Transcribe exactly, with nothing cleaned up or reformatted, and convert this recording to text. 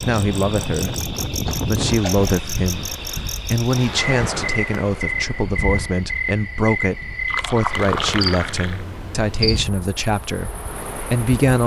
Now he loveth her, but she loatheth him. And when he chanced to take an oath of triple divorcement, and broke it, forthright she left him. Citation of the chapter, and began